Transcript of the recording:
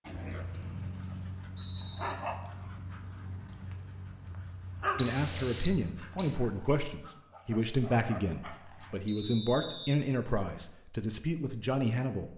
Then asked her opinion on important questions. He wished him back again, but he was embarked in an enterprise to dispute with Johnny Hannibal